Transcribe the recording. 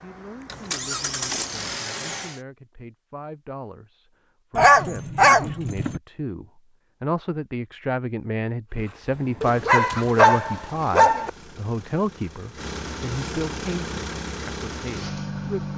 He learned from the listening expression that Mr. Merrick had paid $5 for a trip that usually made for two, and also that the extravagant man had paid 75 cents more to Lucky Todd, the hotel keeper, than he still came to after paying.